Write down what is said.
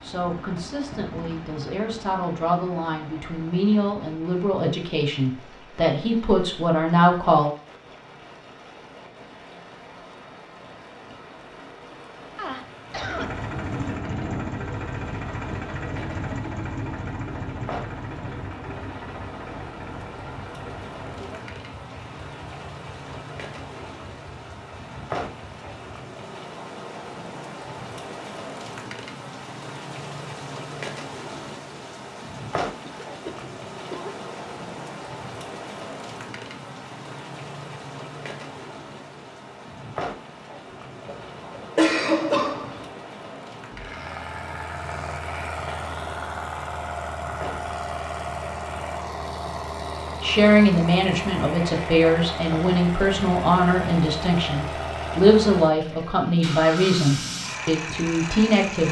So consistently does Aristotle draw the line between menial and liberal education that he puts what are now called sharing in the management of its affairs and winning personal honor and distinction, lives a life accompanied by reason to routine activity.